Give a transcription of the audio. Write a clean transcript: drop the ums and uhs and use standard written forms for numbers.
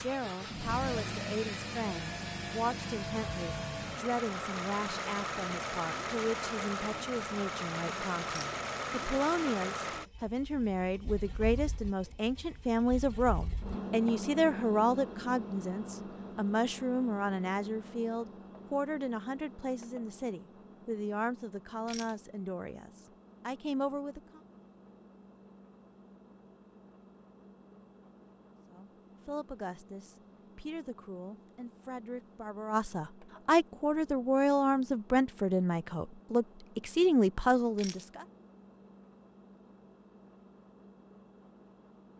Daryl, powerless to aid his friend, watched intently, dreading some rash act on his part to which his impetuous nature might prompt him. The Polonias have intermarried with the greatest and most ancient families of Rome, and you see their heraldic cognizance, a mushroom or on an azure field, quartered in 100 places in the city, with the arms of the Colonnas and Dorias. I came over with a Philip Augustus, Peter the Cruel, and Frederick Barbarossa. I quartered the royal arms of Brentford in my coat, looked exceedingly puzzled and disgusted.